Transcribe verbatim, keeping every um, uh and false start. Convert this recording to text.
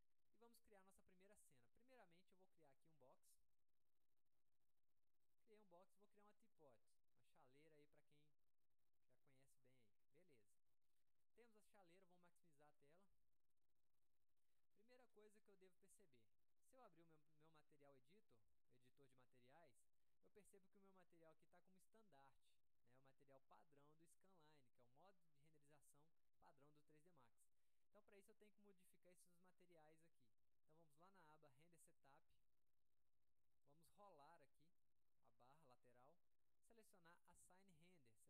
e vamos criar nossa primeira cena. Primeiramente eu vou criar aqui um box. Criei um box, vou criar uma teapot, uma chaleira aí para quem já conhece bem aí. Beleza. Temos a chaleira, vamos maximizar a tela. Primeira coisa que eu devo perceber, se eu abrir o meu, meu material editor, editor de materiais, eu percebo que o meu material aqui está como estandarte, né, o material padrão do Scanline, que é o modo de renderização padrão do três D Max. Então para isso eu tenho que modificar esses materiais aqui. Então vamos lá na aba Render Setup, vamos rolar aqui a barra lateral, selecionar Assign Render,